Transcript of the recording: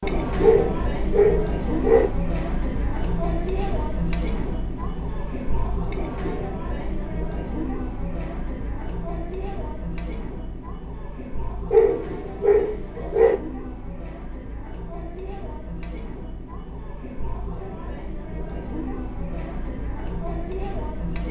(no speech)